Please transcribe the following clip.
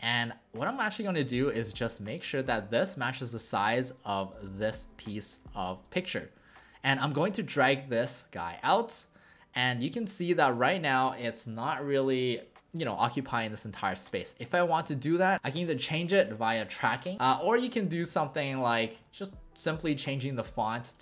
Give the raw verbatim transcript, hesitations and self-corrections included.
And what I'm actually going to do is just make sure that this matches the size of this piece of picture. And I'm going to drag this guy out. And you can see that right now it's not really, you know, occupying this entire space. If I want to do that, I can either change it via tracking, uh, or you can do something like just simply changing the font